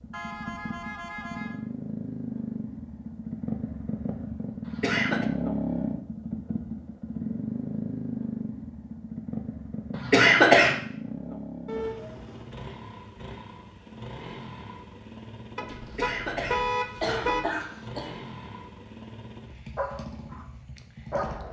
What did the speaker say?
(no speech)